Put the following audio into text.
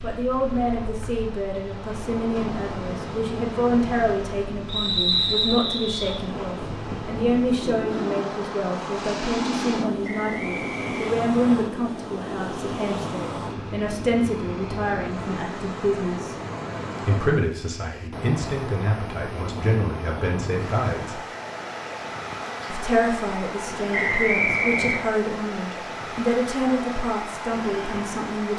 But the old man of the seabird and of Parsimonian avarice, which he had voluntarily taken upon him, was not to be shaken off, and the only show he made of his wealth was by purchasing on his knighthood the rambling but comfortable house at Hampstead, and ostensibly retiring from active business. In primitive society, instinct and appetite must generally have been safe guides. Terrified at this strange appearance, Richard hurried onward, and at a turn of the path stumbled upon something which